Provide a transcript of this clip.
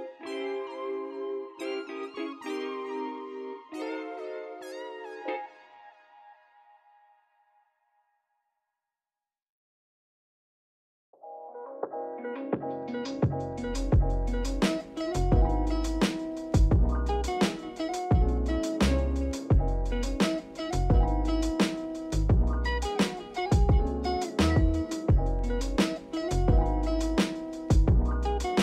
(no speech)